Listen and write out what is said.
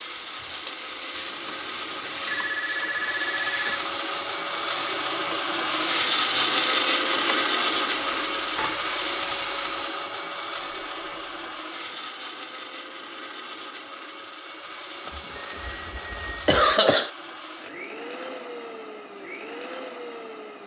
(no speech)